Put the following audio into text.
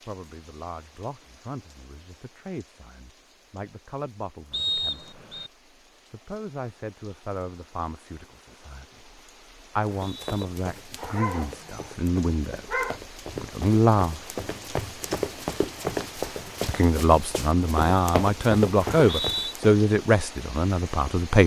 Probably the large block in front of me was just a trade sign, like the colored bottles of the chemist. Suppose I said to a fellow of the Pharmaceutical Society, I want some of that green stuff in the window. He would laugh. Tucking the lobster under my arm, I turned the block over so that it rested on another part of the paper.